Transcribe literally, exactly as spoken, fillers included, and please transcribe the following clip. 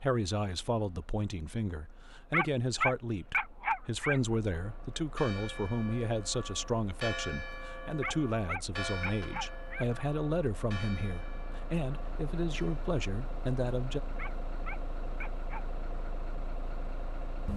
Harry's eyes followed the pointing finger, and again his heart leaped. His friends were there, the two colonels for whom he had such a strong affection, and the two lads of his own age. I have had a letter from him here, and, if it is your pleasure, and that of...